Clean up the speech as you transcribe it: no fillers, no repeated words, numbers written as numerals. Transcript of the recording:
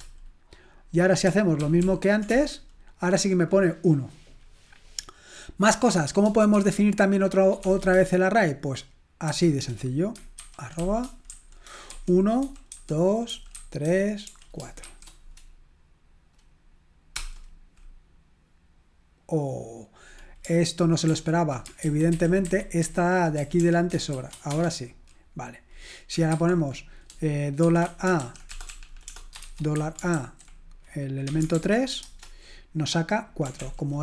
Y ahora si hacemos lo mismo que antes, ahora sí que me pone 1. Más cosas. ¿Cómo podemos definir también otra vez el array? Pues así de sencillo. Arroba 1, 2, 3, 4. Oh, esto no se lo esperaba. Evidentemente, esta de aquí delante sobra. Ahora sí. Vale. Si ahora ponemos $A, el elemento 3, nos saca 4. Como